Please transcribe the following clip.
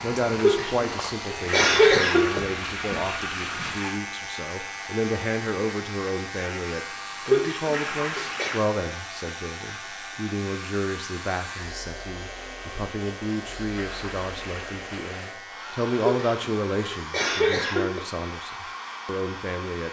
No doubt it is quite a simple thing for a young lady to go off with you for 3 weeks or so, and then to hand her over to her own family at, what did you call the place? Well then, said Dover, leaning luxuriously back in his settee, and puffing a blue tree of cigar smoke into the air. Tell me all about your relations with Miss Mary Saunderson. Her own family at,